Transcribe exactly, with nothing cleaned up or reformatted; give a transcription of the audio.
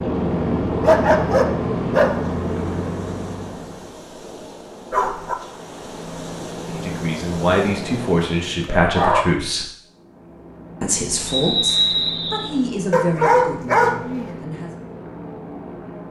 Reason why these two forces should patch up a truce. That's his fault, but he is a very good man.